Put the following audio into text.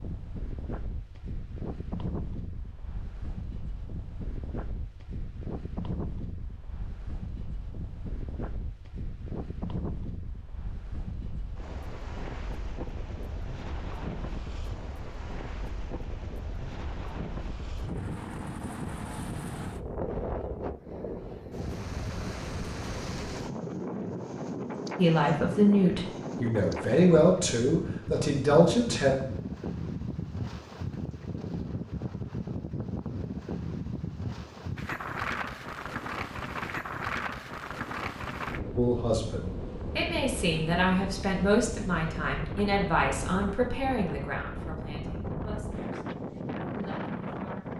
The life of the newt. You know very well, too, that indulgent had... husband. It may seem that I have spent most of my time in advice on preparing the ground for planting clusters.